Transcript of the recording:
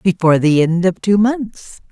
before the end of 2 months.